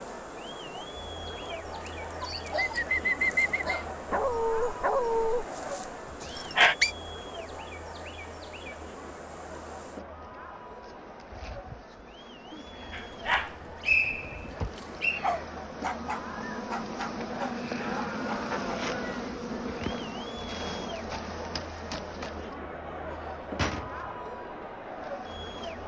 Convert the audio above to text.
(no speech)